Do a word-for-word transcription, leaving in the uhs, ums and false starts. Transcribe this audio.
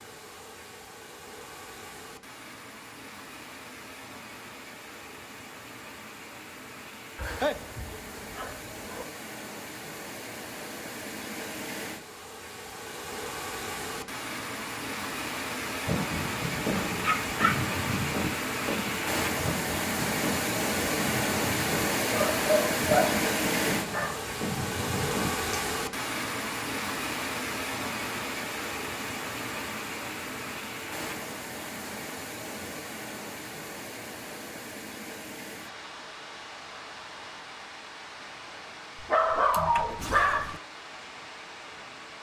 Hey!